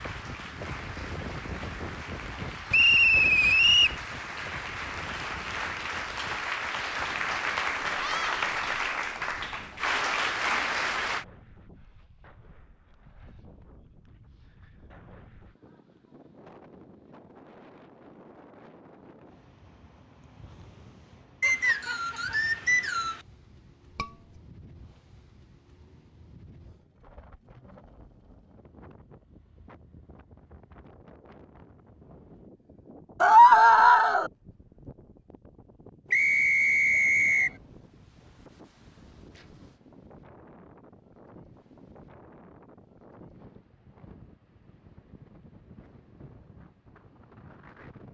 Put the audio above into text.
(no speech)